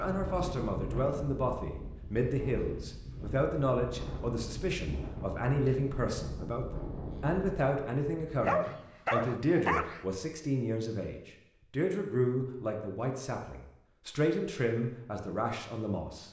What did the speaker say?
and her foster mother dwelt in the bothy, mid the hills, without the knowledge or the suspicion of any living person about them, and without anything occurring until Deirdre was 16 years of age. Deirdre grew like the white sapling, straight and trim as the rash on the moss.